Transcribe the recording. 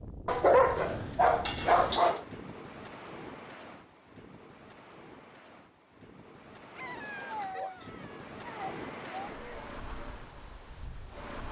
(no speech)